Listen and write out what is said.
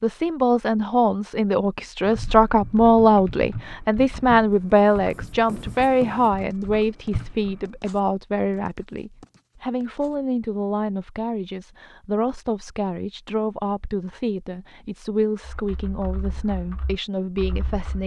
The cymbals and horns in the orchestra struck up more loudly, and this man with bare legs jumped very high and waved his feet about very rapidly. Having fallen into the line of carriages, the Rostovs' carriage drove up to the theatre, its wheels squeaking over the snow. Of being a fascinating